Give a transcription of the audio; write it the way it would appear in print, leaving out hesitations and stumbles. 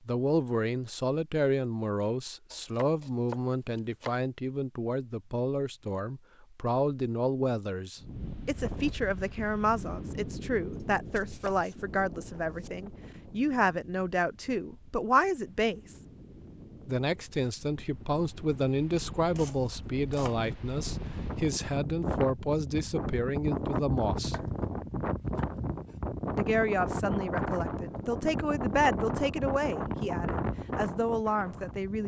The wolverine, solitary and morose, slow of movement and defiant even toward the polar storm, prowled in all weathers. It's a feature of the Karamazovs, it's true, that thirst for life regardless of everything. You have it, no doubt, too. But why is it base? The next instant he pounced with an indescribable speed and lightness, his head and forepaws disappearing into the moss. Negeryov suddenly recollected. "They'll take away the bed, they'll take it away," he added, as though alarmed that they really